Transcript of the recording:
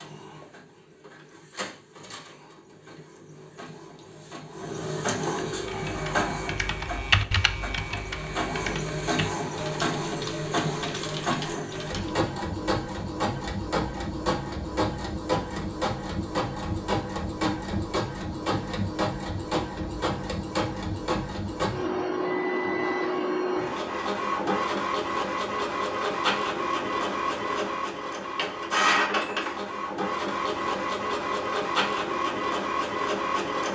(no speech)